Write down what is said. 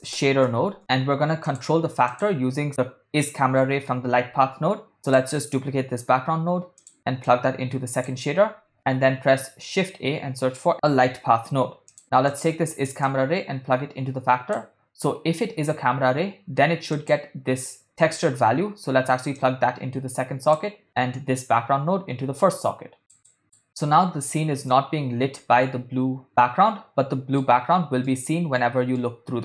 shader node, and we're going to control the factor using the isCameraRay from the lightpath node. So let's just duplicate this background node and plug that into the second shader, and then press Shift A and search for a lightpath node. Now let's take this isCameraRay and plug it into the factor. So if it is a camera array, then it should get this textured value. So let's actually plug that into the second socket and this background node into the first socket. So now the scene is not being lit by the blue background, but the blue background will be seen whenever you look through